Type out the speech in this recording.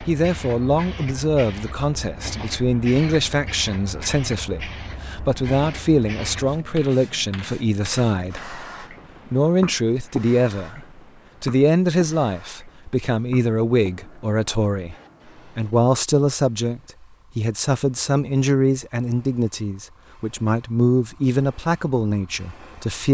He therefore long observed the contest between the English factions attentively, but without feeling a strong predilection for either side. Nor in truth did he ever, to the end of his life, become either a Whig or a Tory. And while still a subject, he had suffered some injuries and indignities which might move even a placable nature to fierce